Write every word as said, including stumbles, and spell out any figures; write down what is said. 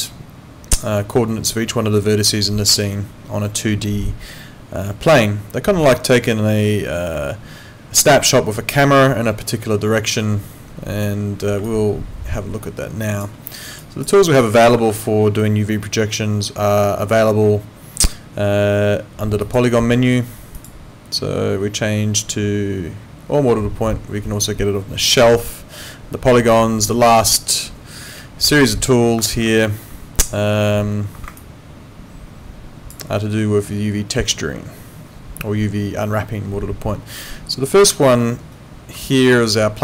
uh, coordinates for each one of the vertices in the scene on a two D uh, plane. They're kind of like taking a, uh, a snapshot with a camera in a particular direction, and uh, we'll have a look at that now. So the tools we have available for doing U V projections are available uh, under the polygon menu. So we change to all model to point. We can also get it on the shelf, the polygons, the last series of tools here um, are to do with U V texturing or U V unwrapping model to point. So the first one here is our